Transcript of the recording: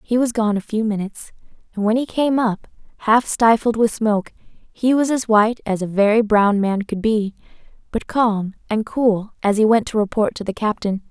He was gone a few minutes, and when he came up, half stifled with smoke, he was as white as a very brown man could be, but calm and cool as he went to report to the captain.